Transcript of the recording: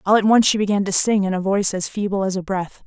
All at once she began to sing in a voice as feeble as a breath.